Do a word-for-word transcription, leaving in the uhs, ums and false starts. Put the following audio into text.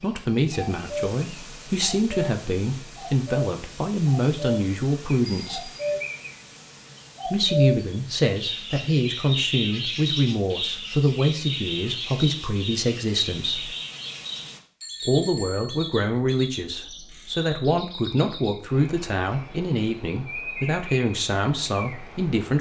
"Not for me," said Mountjoy, who seemed to have been enveloped by a most unusual prudence. Mister Newbegin says that he is consumed with remorse for the wasted years of his previous existence. All the world were grown religious, so that one could not walk through the town in an evening without hearing psalms sung in different